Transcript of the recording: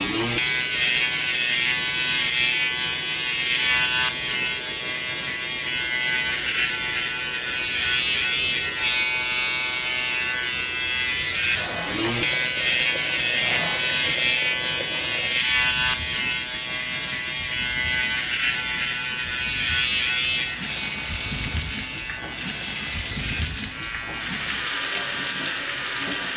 (no speech)